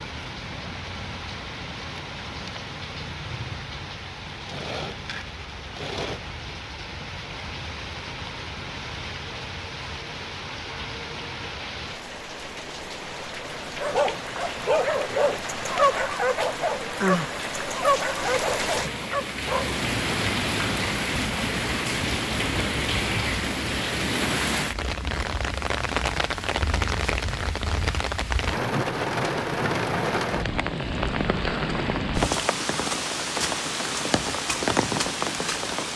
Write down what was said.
(no speech)